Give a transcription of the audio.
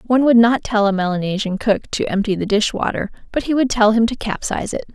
One would not tell a Melanesian cook to empty the dishwater, but he would tell him to capsize it.